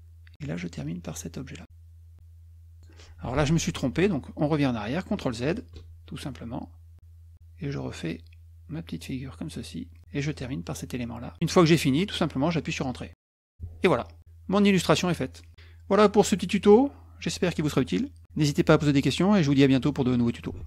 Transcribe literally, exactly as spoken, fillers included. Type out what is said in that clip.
Et là, je termine par cet objet-là. Alors là, je me suis trompé, donc on revient en arrière, contrôle Z, tout simplement, et je refais ma petite figure comme ceci, et je termine par cet élément-là. Une fois que j'ai fini, tout simplement, j'appuie sur Entrée. Et voilà, mon illustration est faite. Voilà pour ce petit tuto, j'espère qu'il vous sera utile. N'hésitez pas à poser des questions, et je vous dis à bientôt pour de nouveaux tutos.